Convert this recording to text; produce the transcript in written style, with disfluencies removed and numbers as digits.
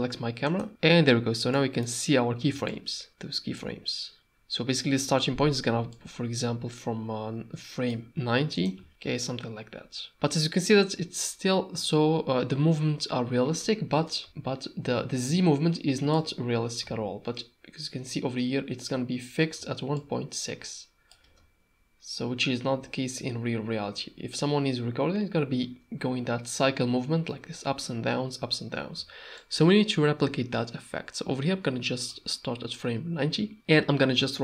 Select my camera, and there we go. So now we can see our keyframes, those keyframes. So basically the starting point is gonna, for example, from frame 90, okay, something like that. But as you can see that it's still, so the movements are realistic, but the Z movement is not realistic at all. But because you can see over here, it's gonna be fixed at 1.6. So which is not the case in real reality. If someone is recording, it's gonna be going that cycle movement like this, ups and downs, ups and downs. So we need to replicate that effect. So over here, I'm gonna just start at frame 90, and I'm gonna just